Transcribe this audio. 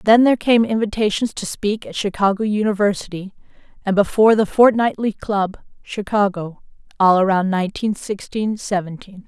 Then there came invitations to speak at Chicago University and before the Fortnightly Club, Chicago, all around 1916-17.